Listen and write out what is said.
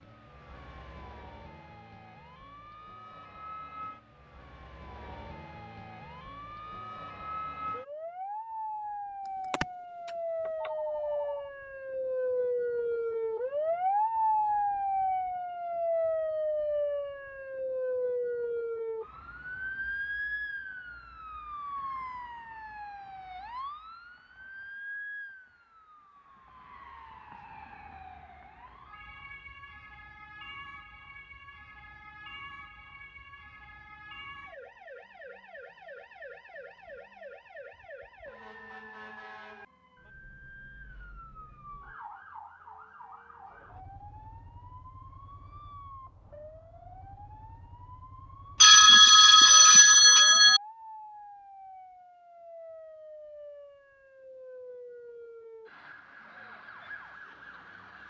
(no speech)